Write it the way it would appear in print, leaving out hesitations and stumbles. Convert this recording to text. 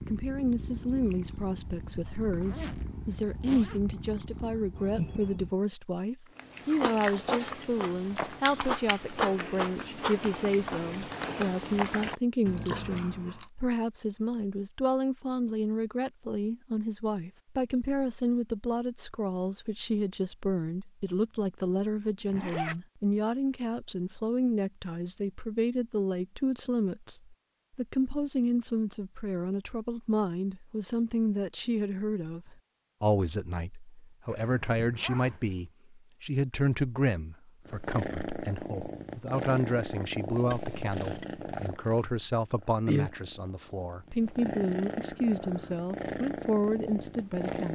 Comparing Mrs. Linley's prospects with hers, is there anything to justify regret for the divorced wife? "You know I was just fooling. Hal put you off at Cold Branch, if you say so." Perhaps he was not thinking of the strangers. Perhaps his mind was dwelling fondly and regretfully on his wife. By comparison with the blotted scrawls which she had just burned, it looked like the letter of a gentleman. In yachting caps and flowing neckties they pervaded the lake to its limits. The composing influence of prayer on a troubled mind was something that she had heard of. Always at night, however tired she might be, she had turned to Grimm for comfort and hope. Without undressing, she blew out the candle and curled herself upon the mattress on the floor. Pinkney Bloom excused himself, went forward, and stood by the counter.